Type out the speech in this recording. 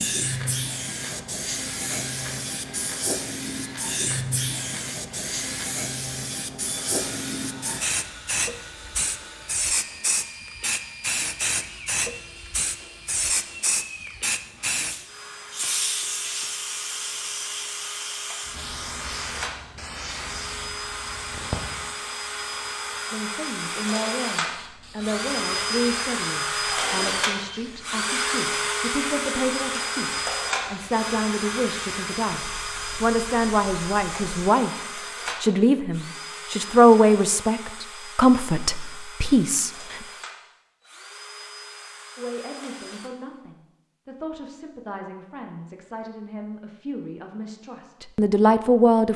In their way, and their way grew steadily. Hamilton street after street, he picked up the paper at his feet, and sat down with a wish to think it out, to understand why his wife, should leave him, should throw away respect, comfort, peace. Away everything for nothing. The thought of sympathizing friends excited in him a fury of mistrust. In the delightful world of